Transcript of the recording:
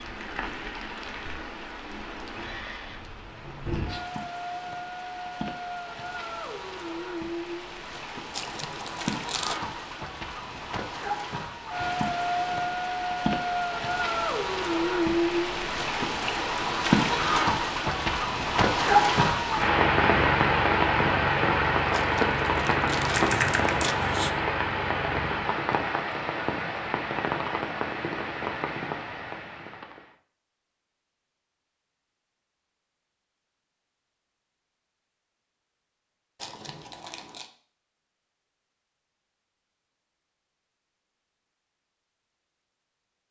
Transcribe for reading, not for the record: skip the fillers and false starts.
(no speech)